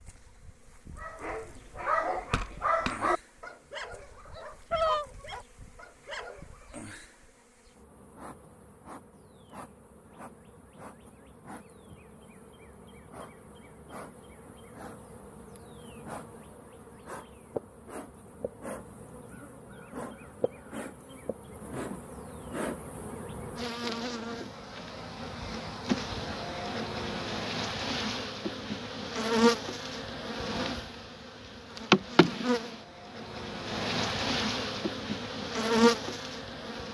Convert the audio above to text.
(no speech)